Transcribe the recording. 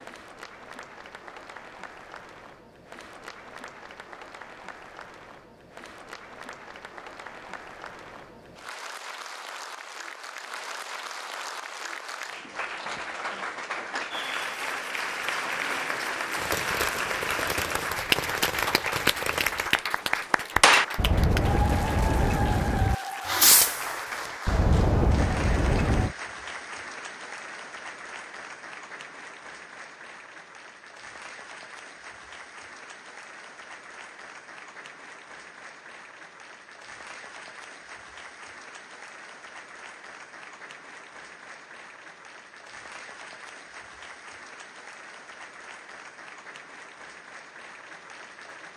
(no speech)